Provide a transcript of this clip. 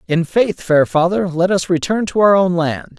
In faith, fair father, let us return to our own land.